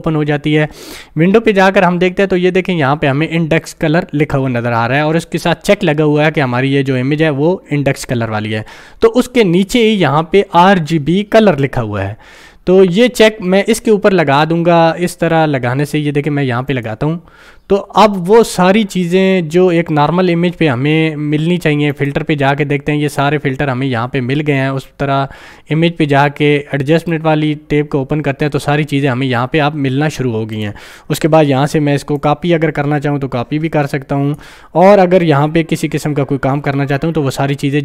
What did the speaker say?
Open हो जाती है। विंडो पे जाकर हम देखते हैं तो ये देखें यहाँ पे हमें इंडेक्स कलर लिखा हुआ नज़र आ रहा है और इसके साथ चेक लगा हुआ है कि हमारी ये जो इमेज है वो इंडेक्स कलर वाली है। तो उसके नीचे ही यहाँ पे RGB कलर लिखा हुआ है। तो ये चेक मैं इसके ऊपर लगा दूंगा। इस तरह लगाने से ये देखें मैं यहाँ पे लगाता हूँ तो अब वो सारी चीज़ें जो एक नॉर्मल इमेज पे हमें मिलनी चाहिए, फ़िल्टर पे जाके देखते हैं ये सारे फ़िल्टर हमें यहाँ पे मिल गए हैं। उस तरह इमेज पे जाके एडजस्टमेंट वाली टैब को ओपन करते हैं तो सारी चीज़ें हमें यहाँ पे अब मिलना शुरू हो गई हैं। उसके बाद यहाँ से मैं इसको कॉपी अगर करना चाहूँ तो कॉपी भी कर सकता हूँ और अगर यहाँ पर किसी किस्म का कोई काम करना चाहता हूँ तो वो सारी चीज़ें